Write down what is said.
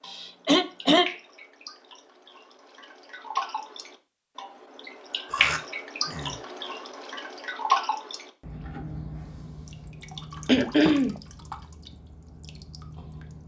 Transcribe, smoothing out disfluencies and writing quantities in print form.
(no speech)